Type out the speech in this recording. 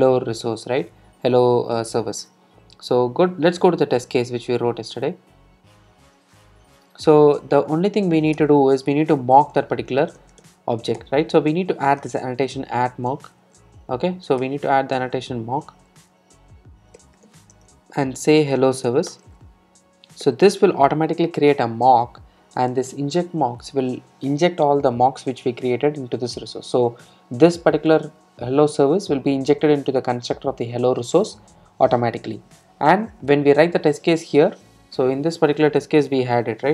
resource, right? Hello service. So good, let's go to the test case which we wrote yesterday. So the only thing we need to do is we need to mock that particular object, right? So we need to add this annotation add mock. Okay, so we need to add the annotation mock and say hello service. So this will automatically create a mock, and this inject mocks will inject all the mocks which we created into this resource. So this particular hello service will be injected into the constructor of the hello resource automatically. And when we write the test case here, so in this particular test case we had it, right?